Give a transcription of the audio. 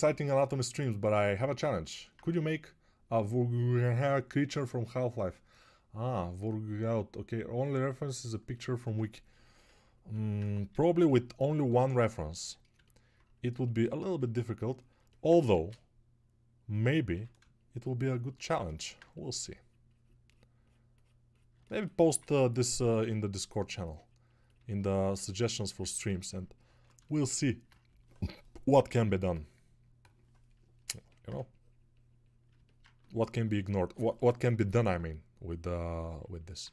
exciting anatomy streams, but I have a challenge. Could you make a vulgar creature from Half-Life? Ah, vulgar. Okay, only reference is a picture from Wiki. Probably with only one reference. It would be a little bit difficult, although maybe it will be a good challenge. We'll see. Maybe post this in the Discord channel, in the suggestions for streams, and we'll see what can be done. You know, what can be ignored, what can be done, I mean, with this.